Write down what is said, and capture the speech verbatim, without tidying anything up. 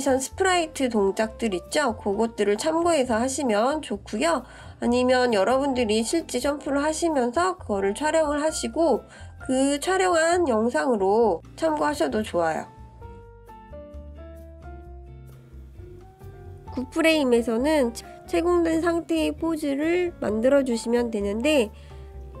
스프라이트 동작들 있죠? 그것들을 참고해서 하시면 좋고요. 아니면 여러분들이 실제 점프를 하시면서 그거를 촬영을 하시고 그 촬영한 영상으로 참고하셔도 좋아요. 굿프레임에서는 채공된 상태의 포즈를 만들어 주시면 되는데